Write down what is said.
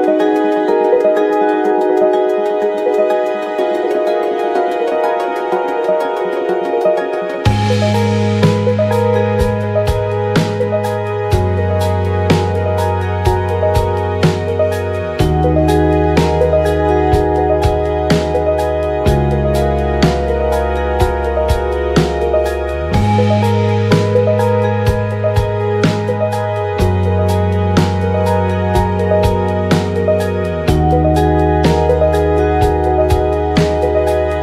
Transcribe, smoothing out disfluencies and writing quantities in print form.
(no speech)